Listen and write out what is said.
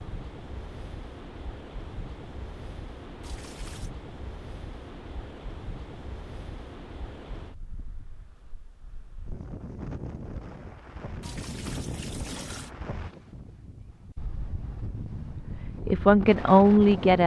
If one can only get